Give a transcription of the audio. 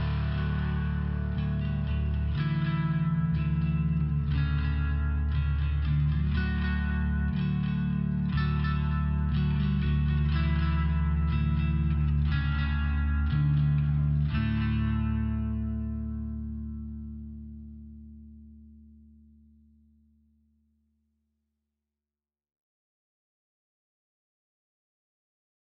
(no speech)